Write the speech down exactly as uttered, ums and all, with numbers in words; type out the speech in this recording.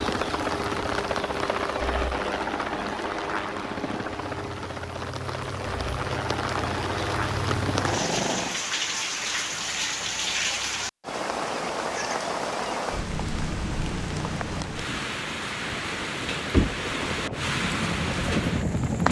(no speech)